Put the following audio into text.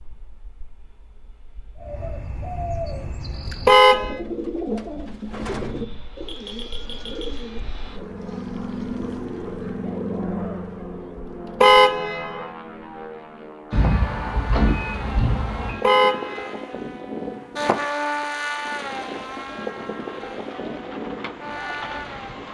(no speech)